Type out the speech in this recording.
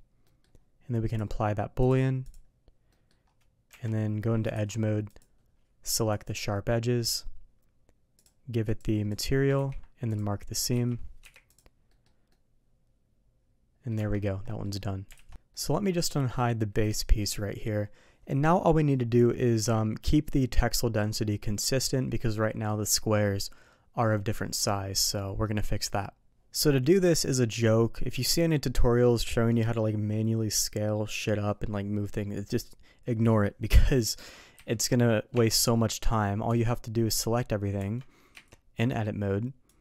And then we can apply that Boolean, and then go into edge mode, select the sharp edges, give it the material, and then mark the seam. And there we go, that one's done. So let me just unhide the base piece right here. And now all we need to do is keep the textile density consistent, because right now the squares are of different size, so we're gonna fix that. So to do this is a joke. If you see any tutorials showing you how to like manually scale shit up and like move things, just ignore it, because it's gonna waste so much time. All you have to do is select everything in edit mode,